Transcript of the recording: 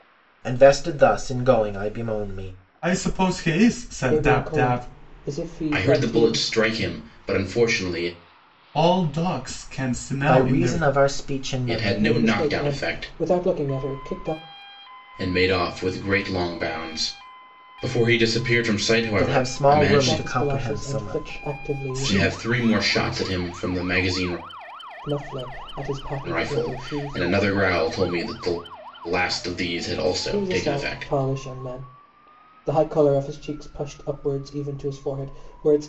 And vested thus, in going I bemoan me. I suppose he is, said Dab-Dab. I heard the bullet strike him, but unfortunately... All dogs can smell by reason of our speech and... It had no knockdown effect. Without looking at her, kicked up... and made off with great long bounds. Before he disappeared from sight, however, have small I managed to comprehend so much. To have 3 more shots at him from the magazine rifle, and another growl told me that the last of these had also taken effect. Polished young man. The high color of his cheeks pushed upwards even to his forehead, where its